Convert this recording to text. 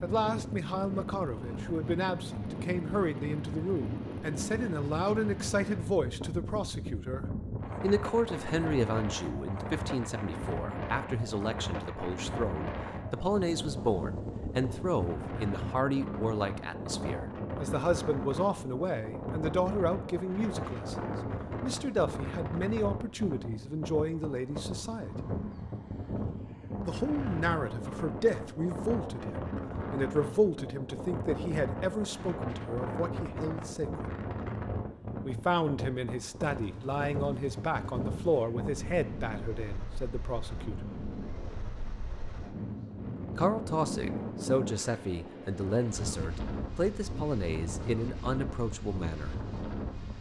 At last, Mikhail Makarovich, who had been absent, came hurriedly into the room, and said in a loud and excited voice to the prosecutor, "In the court of Henry of Anjou in 1574, after his election to the Polish throne, the Polonaise was born, and throve in the hardy, warlike atmosphere." As the husband was often away, and the daughter out giving music lessons, Mr. Duffy had many opportunities of enjoying the lady's society. The whole narrative of her death revolted him, and it revolted him to think that he had ever spoken to her of what he held sacred. "We found him in his study, lying on his back on the floor with his head battered in," said the prosecutor. Karl Tausig, so Joseffy and de Lenz assert, played this Polonaise in an unapproachable manner.